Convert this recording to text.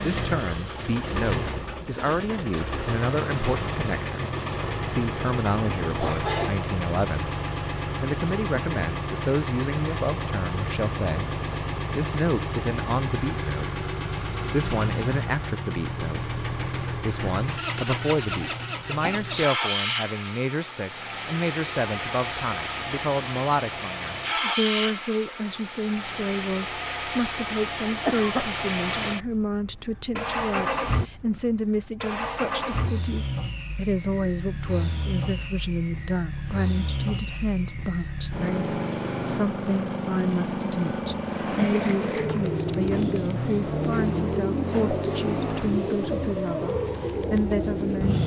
This term, beat note, is already in use in another important connection. See Terminology Report, 1911. And the committee recommends that those using the above term shall say, this note is an on-the-beat note. This one is an after-the-beat note. This one, a before-the-beat. The minor scale form having major 6th and major 7th above tonic to be called melodic minor. The result, as you say, Miss Gray, must have had some very pressing matter in her mind to attempt to write and send a message under such difficulties. It has always looked to us as if written in the dark by an agitated hand, but, something I must admit may be excused of a young girl who finds herself forced to choose between the guilt of her lover and that of a man